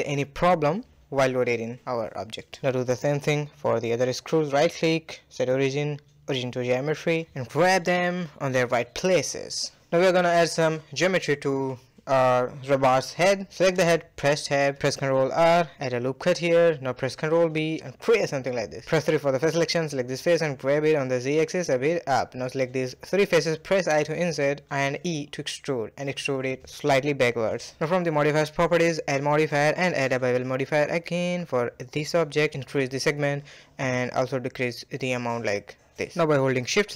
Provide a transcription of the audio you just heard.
any problem while rotating our object. Now do the same thing for the other screws. Right click, set origin to geometry, and grab them on their right places. Now we are gonna add some geometry to our rebar's head. Select the head, press tab, press Ctrl R, add a loop cut here. Now press Ctrl B and create something like this. Press 3 for the face selection, select this face and grab it on the Z axis a bit up. Now select these 3 faces, press I to insert and E to extrude, and extrude it slightly backwards. Now from the modifiers properties, add modifier and add a bevel modifier again for this object. Increase the segment and also decrease the amount like this. Now by holding shift